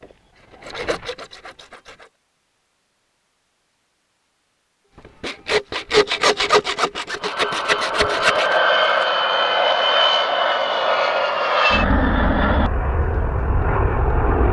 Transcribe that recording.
(no speech)